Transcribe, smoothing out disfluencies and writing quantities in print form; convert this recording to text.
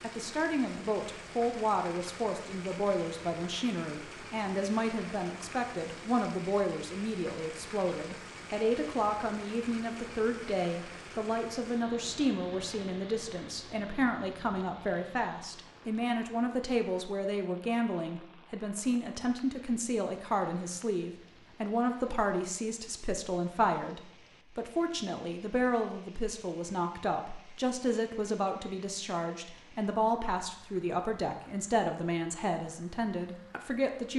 At the starting of the boat, cold water was forced into the boilers by the machinery, and, as might have been expected, one of the boilers immediately exploded. At 8 o'clock on the evening of the third day, the lights of another steamer were seen in the distance, and apparently coming up very fast. A man at one of the tables where they were gambling had been seen attempting to conceal a card in his sleeve, and one of the party seized his pistol and fired. But fortunately, the barrel of the pistol was knocked up, just as it was about to be discharged, and the ball passed through the upper deck instead of the man's head as intended. Don't forget that